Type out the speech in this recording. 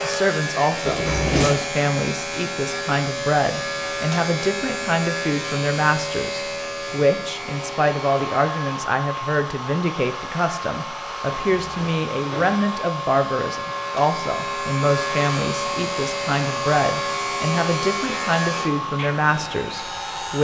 Servants also, in most families, eat this kind of bread, and have a different kind of food from their masters, which, in spite of all the arguments I have heard to vindicate the custom, appears to me a remnant of barbarism. Also, in most families, eat this kind of bread, and have a different kind of food from their masters,